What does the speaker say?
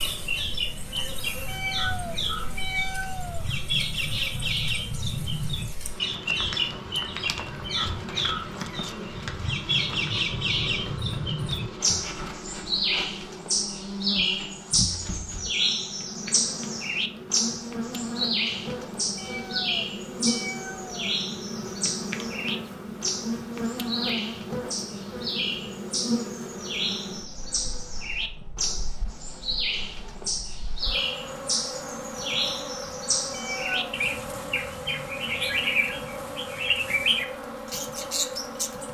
(no speech)